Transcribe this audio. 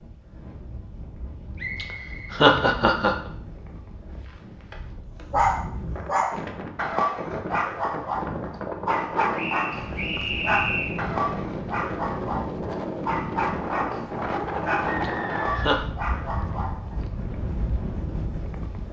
(no speech)